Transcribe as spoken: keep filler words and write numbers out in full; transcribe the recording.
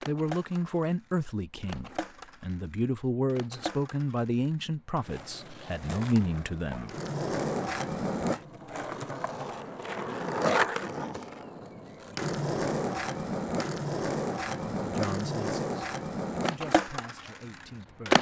They were looking for an earthly king, and the beautiful words spoken by the ancient prophets had no meaning to them. John Stacey's just passed her eighteenth birthday.